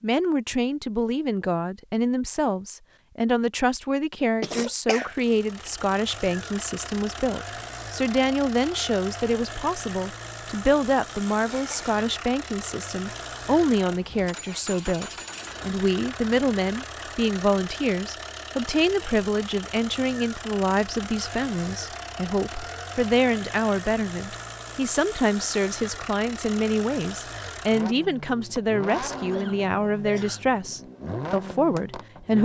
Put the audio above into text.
Men were trained to believe in God and in themselves, and on the trustworthy characters so created the Scottish banking system was built. Sir Daniel then shows that it was possible to build up the marvellous Scottish banking system only on the character so built, and we, the middlemen, being volunteers, obtain the privilege of entering into the lives of these families, and hope for their and our betterment. He sometimes serves his clients in many ways, and even comes to their rescue in the hour of their distress, though forward, and